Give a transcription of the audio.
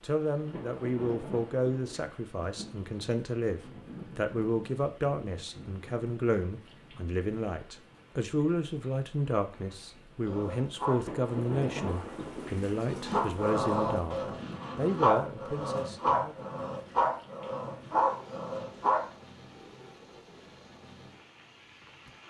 Tell them that we will forego the sacrifice and consent to live, that we will give up darkness and cavern gloom and live in light. As rulers of light and darkness, we will henceforth govern the nation in the light as well as in the dark. They were Princess...